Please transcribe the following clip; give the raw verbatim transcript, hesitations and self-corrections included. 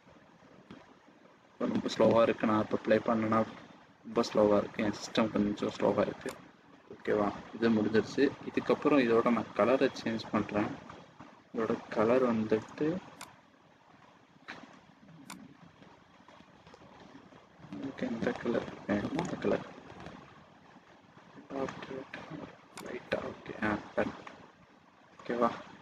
ரொம்ப ஸ்லோவாக இருக்குது. நான் இப்போ ப்ளே பண்ணேன்னா ரொம்ப ஸ்லோவாக இருக்குது. என் சிஸ்டம் கொஞ்சம் ஸ்லோவாக இருக்குது. ஓகேவா, இது முடிஞ்சிருச்சு. இதுக்கப்புறம் இதோட நான் கலரை சேஞ்ச் பண்ணுறேன். இதோட கலர் வந்துட்டு ஓகே, இந்த கலர் வேணுமா? அந்த கலர் லைட்டாக ஓகே ஆ ஓகேவா.